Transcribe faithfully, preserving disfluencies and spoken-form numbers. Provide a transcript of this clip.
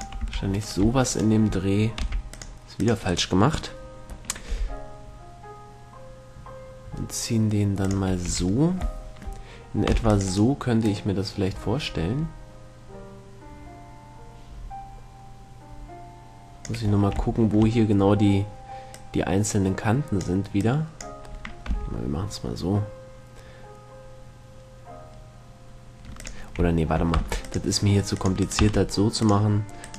Wahrscheinlich sowas in dem Dreh. Ist wieder falsch gemacht. Und ziehen den dann mal so. In etwa so könnte ich mir das vielleicht vorstellen. Muss ich nochmal gucken, wo hier genau die, die einzelnen Kanten sind wieder. Wir machen es mal so. Oder nee, warte mal. Das ist mir hier zu kompliziert, das so zu machen.